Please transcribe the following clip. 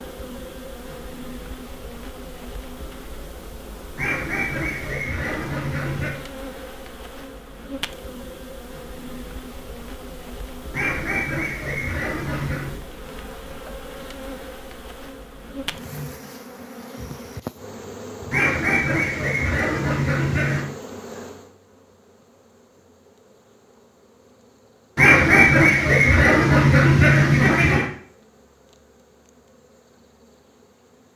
(no speech)